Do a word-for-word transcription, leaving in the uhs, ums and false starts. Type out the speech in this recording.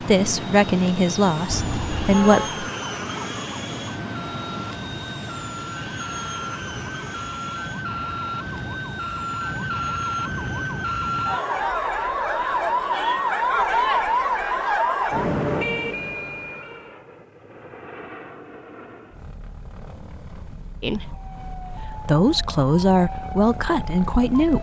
This, reckoning his loss, and what those clothes are well cut and quite new.